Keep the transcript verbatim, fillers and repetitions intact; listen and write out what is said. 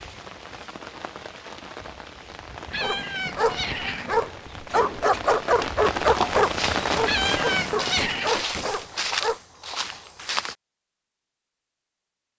(no speech)